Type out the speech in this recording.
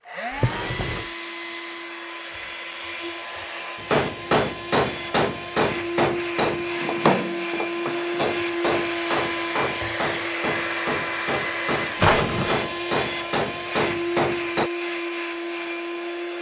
(no speech)